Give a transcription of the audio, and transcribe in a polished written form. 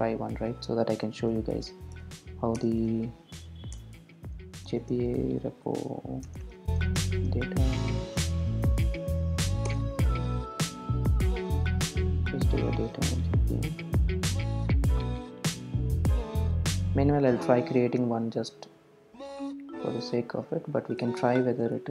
try one, right, so that I can show you guys how the JPA repo data. Just do a data in JPA. Meanwhile, I'll try creating one just for the sake of it, but we can try whether it